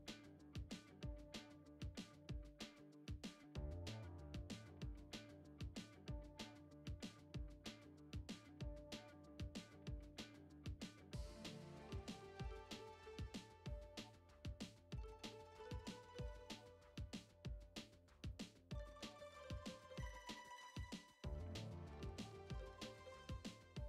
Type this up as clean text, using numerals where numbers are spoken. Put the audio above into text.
(no speech)